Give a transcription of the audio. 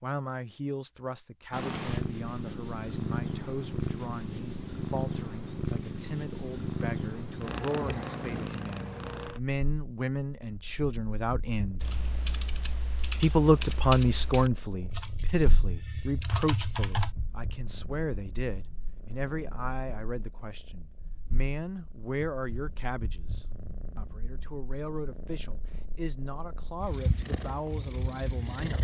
While my heels thrust the cabbage land beyond the horizon, my toes were drawing me, faltering, like a timid old beggar, into a roaring spate of humanity. Men, women, and children without end. People looked upon me scornfully, pitifully, reproachfully. I can swear they did. In every eye I read the question, "Man, where are your cabbages?" Operator, to a railroad official, is not a claw rip to the bowels of a rival miner.